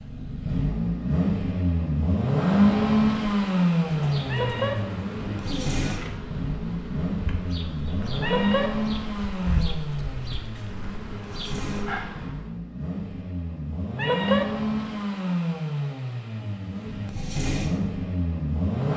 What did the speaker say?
(no speech)